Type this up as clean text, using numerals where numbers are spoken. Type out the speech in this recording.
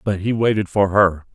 But he waited for her.